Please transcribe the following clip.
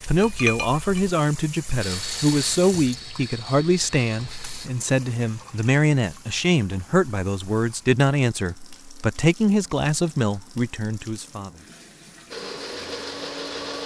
Pinocchio offered his arm to Geppetto, who was so weak he could hardly stand, and said to him. The marionette, ashamed and hurt by those words, did not answer, but taking his glass of milk, returned to his father.